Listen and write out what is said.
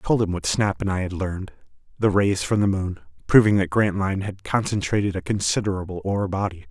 told him what Snap and I had learned, the rays from the moon, proving that Grantline had concentrated a considerable ore body.